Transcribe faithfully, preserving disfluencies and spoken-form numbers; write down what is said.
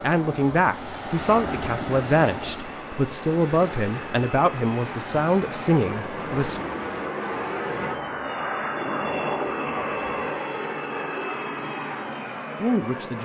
and looking back, he saw that the castle had vanished, but still above him and about him was the sound of singing, of a in which the